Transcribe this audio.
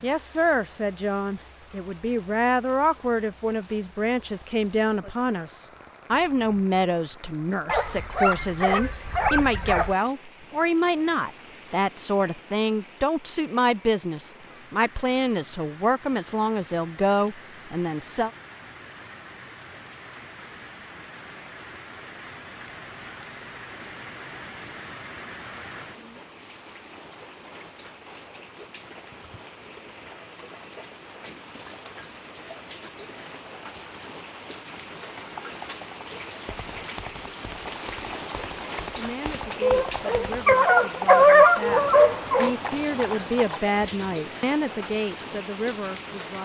"Yes, sir," said John. "It would be rather awkward if one of these branches came down upon us." "I have no meadows to nurse sick horses in. He might get well, or he might not. That sort of thing don't suit my business. My plan is to work 'em as long as they'll go, and then sell." He feared it would be a bad night. The man at the gate said the river was rising.